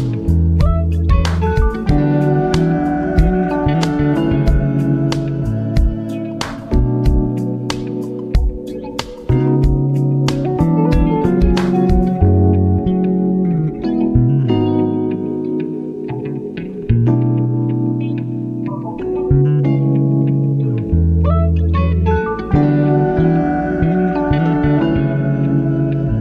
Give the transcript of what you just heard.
(no speech)